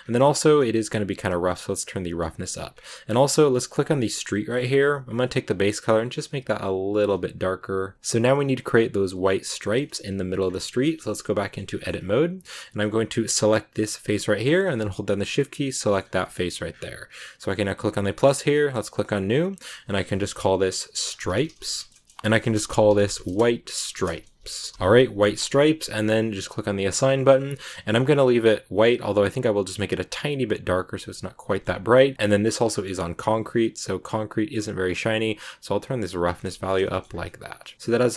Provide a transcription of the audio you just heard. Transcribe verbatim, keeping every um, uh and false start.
And then also it is going to be kind of rough, so let's turn the roughness up. And also let's click on the street right here. I'm going to take the base color and just make that a little bit darker. So now we need to create those white stripes in the middle of the street. So let's go back into edit mode, and I'm going to select this face right here and then hold down the shift key, select that face right there. So I can now click on the plus here. Let's click on new, and I can just call this stripes, and I can just call this white stripes. All right, white stripes, and then just click on the assign button, and I'm going to leave it white, although I think I will just make it a tiny bit darker so it's not quite that bright. And then this also is on concrete, so concrete isn't very shiny, so I'll turn this roughness value up like that. So that has